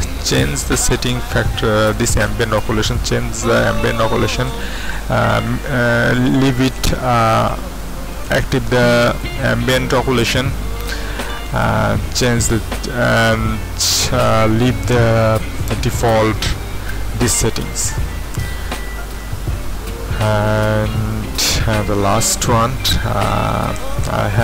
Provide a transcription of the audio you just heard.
change the setting factor, this ambient occlusion, change the ambient occlusion, leave it active the ambient occlusion, change the leave the default these settings. And the last one I have